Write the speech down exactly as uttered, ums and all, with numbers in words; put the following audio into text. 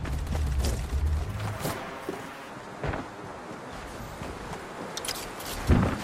(no speech)